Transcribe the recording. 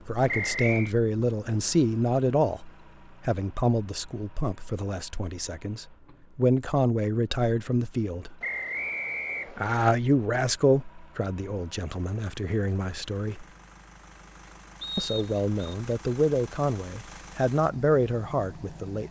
for I could stand very little and see not at all, having pummeled the school pump for the last 20 seconds, when Conway retired from the field. "Ah, you rascal!" cried the old gentleman after hearing my story. Also well known that the widow Conway had not buried her heart with the late